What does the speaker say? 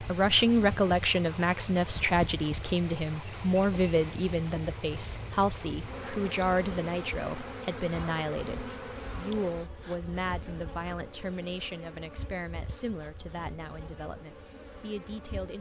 A rushing recollection of Maxineff's tragedies came to him, more vivid even than the face. Halsey, who jarred the nitro, had been annihilated. Ewell was mad from the violent termination of an experiment similar to that now in development. He had detailed